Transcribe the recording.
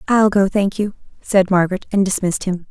"I'll go, thank you," said Margaret, and dismissed him.